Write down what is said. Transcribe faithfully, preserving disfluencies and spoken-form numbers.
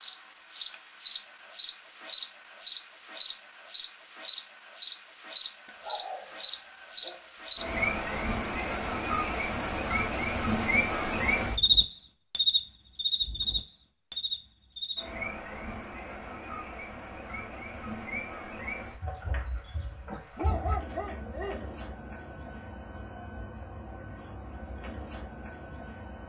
(no speech)